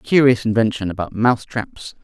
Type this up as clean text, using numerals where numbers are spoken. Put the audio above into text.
curious invention about mouse traps